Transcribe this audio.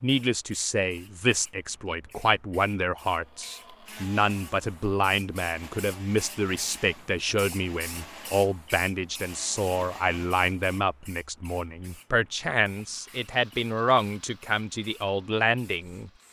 Needless to say, this exploit quite won their hearts. None but a blind man could have missed the respect they showed me when, all bandaged and sore, I lined them up next morning. Perchance it had been wrong to come to the old landing.